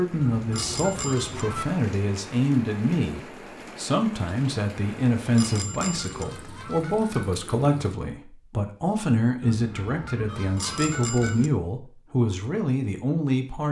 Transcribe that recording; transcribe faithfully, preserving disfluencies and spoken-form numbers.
Certain of his sulphurous profanity is aimed at me, sometimes at the inoffensive bicycle, or both of us collectively. But oftener is it directed at the unspeakable mule, who is really the only part